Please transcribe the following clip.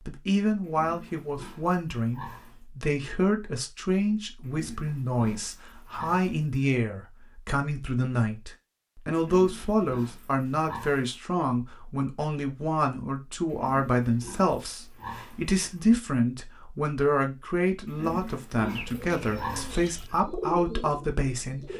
But even while he was wondering, they heard a strange whispering noise high in the air, coming through the night. And although swallows are not very strong when only one or two are by themselves, it is different when there are a great lot of them together, face up out of the basin,